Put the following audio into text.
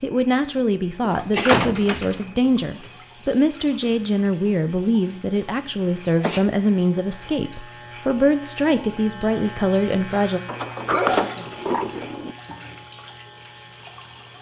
It would naturally be thought that this would be a source of danger, but Mr. J. Jenner Weir believes that it actually serves them as a means of escape, for birds strike at these brightly colored and fragile